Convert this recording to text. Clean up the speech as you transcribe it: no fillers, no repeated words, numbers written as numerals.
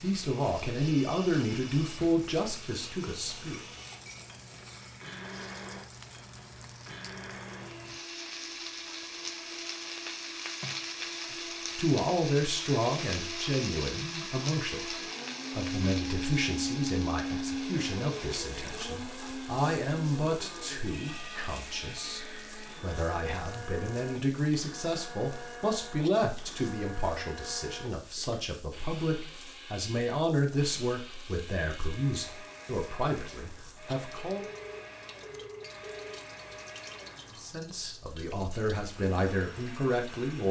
Least of all, can any other meter do full justice to the spirit? To all their strong and genuine emotions of the many deficiencies in my execution of this intention, I am but too conscious. Whether I have been in any degree successful must be left to the impartial decision of such of the public as may honor this work with their perusal, or privately have called. Sense of the author has been either incorrectly or